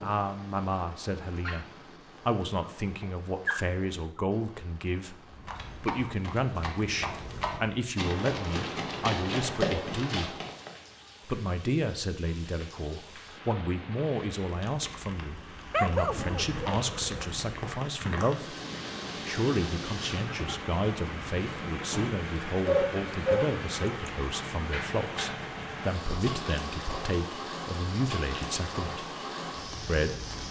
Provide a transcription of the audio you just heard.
Mama, said Helena, I was not thinking of what fairies or gold can give, but you can grant my wish, and if you will let me, I will whisper it to you. But my dear, said Lady Delacour, 1 week more is all I ask from you. May not friendship ask such a sacrifice from love? Surely the conscientious guides of the faith would sooner withhold altogether the sacred host from their flocks, than permit them to partake of a mutilated sacrament. Bread,